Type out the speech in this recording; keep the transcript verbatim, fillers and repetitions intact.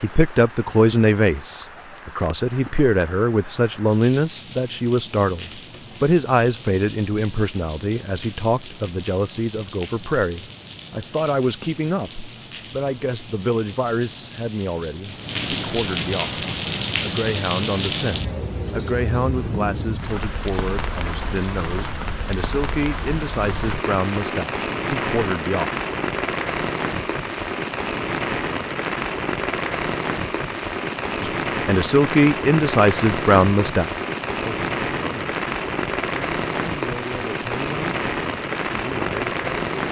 He picked up the cloisonné vase. Across it he peered at her with such loneliness that she was startled. But his eyes faded into impersonality as he talked of the jealousies of Gopher Prairie. I thought I was keeping up, but I guess the village virus had me already. He quartered the office. A greyhound on the scent. A greyhound with glasses tilted forward on his thin nose, and a silky, indecisive brown mustache. He quartered the office. And a silky, indecisive brown mustache.